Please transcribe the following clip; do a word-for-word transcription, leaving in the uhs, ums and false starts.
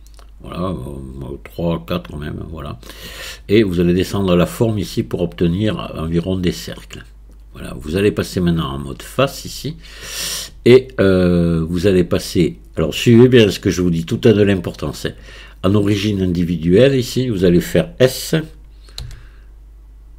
Voilà, trois, quatre même, voilà. Et vous allez descendre la forme ici pour obtenir environ des cercles. Voilà, vous allez passer maintenant en mode face ici. Et euh, vous allez passer, alors suivez bien ce que je vous dis, tout a de l'importance. En origine individuelle ici, vous allez faire S.